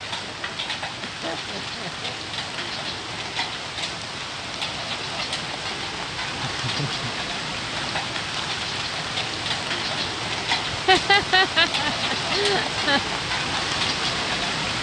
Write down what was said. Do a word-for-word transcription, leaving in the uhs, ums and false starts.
Ha ha ha ha!